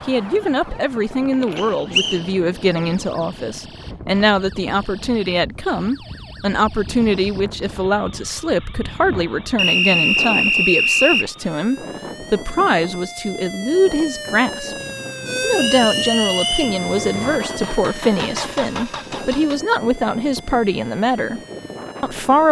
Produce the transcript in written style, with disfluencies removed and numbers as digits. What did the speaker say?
He had given up everything in the world with the view of getting into office, and now that the opportunity had come, an opportunity which, if allowed to slip, could hardly return again in time to be of service to him, the prize was to elude his grasp. No doubt general opinion was adverse to poor Phineas Finn, but he was not without his party in the matter. Not far